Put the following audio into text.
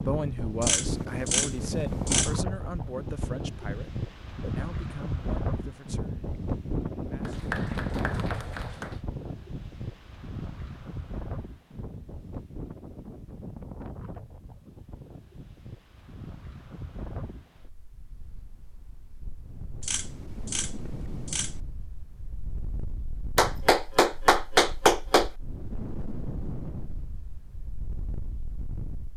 Bowen, who was, I have already said, a prisoner on board the French pirate, had now become one of the fraternity.